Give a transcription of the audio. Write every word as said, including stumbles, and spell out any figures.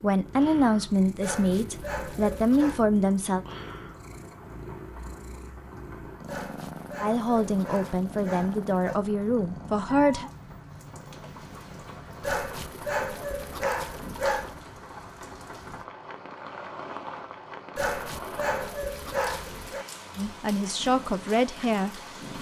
When an announcement is made, let them inform themselves while holding open for them the door of your room. Fahad! And his shock of red hair